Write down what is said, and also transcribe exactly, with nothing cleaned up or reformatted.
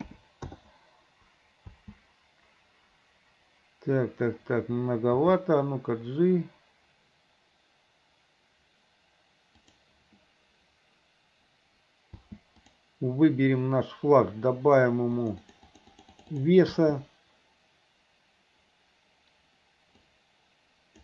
Так, так, так, многовато. А ну-ка, G. Выберем наш флаг, добавим ему веса.